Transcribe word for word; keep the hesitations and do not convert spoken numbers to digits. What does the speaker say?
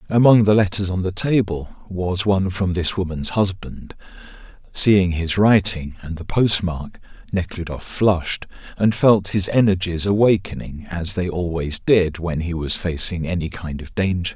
Among the letters on the table was one from this woman's husband. Seeing his writing and the postmark, Nekhludoff flushed and felt his energies awakening, as they always did when he was facing any kind of danger.